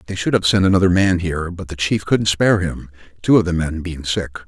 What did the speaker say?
They should have sent another man here, but the chief couldn't spare him, 2 of the men being sick.